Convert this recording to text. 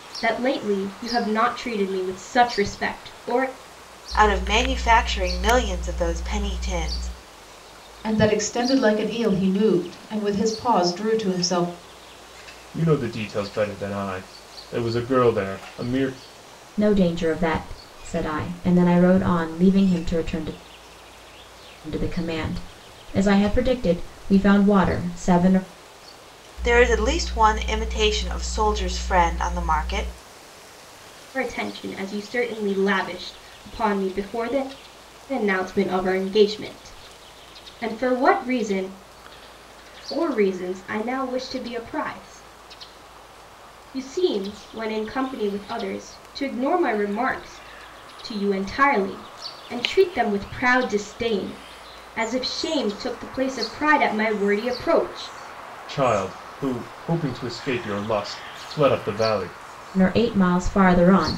that lately you have not treated me with such respect, or out of manufacturing millions of those penny tins. And that extended like an eel he moved, and with his paws drew to himself. You know the details better than I. There was a girl there, a mere... No danger of that, said I, and then I rode on, leaving him to return to the command. As I had predicted, we found water, 7 or... There is at least one imitation of Soldier's Friend on the market. For attention, as you certainly lavished upon me before the announcement of our engagement. And for what reason, or reasons, I now wish to be apprised. You seem, when in company with others, to ignore my remarks to you entirely, and treat them with proud disdain, as if shame took the place of pride at my wordy approach. Child, who, hoping to escape your lust, fled up the valley. Nor 8 miles farther on,